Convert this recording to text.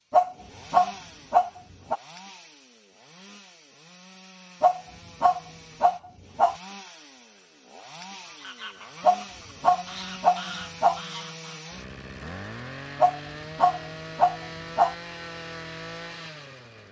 (no speech)